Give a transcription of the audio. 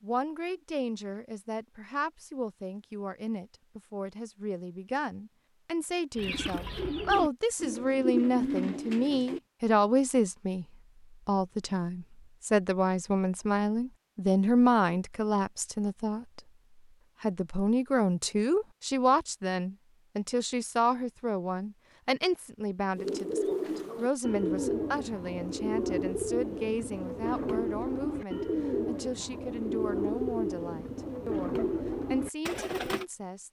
One great danger is that perhaps you will think you are in it before it has really begun, and say to yourself, "Oh, this is really nothing to me." "It always is me, all the time," said the wise woman, smiling. Then her mind collapsed in a thought. Had the pony grown too? She watched then, until she saw her throw one, and instantly bounded to the spot. Rosamond was utterly enchanted, and stood gazing without word or movement, until she could endure no more delight, and seemed to the princess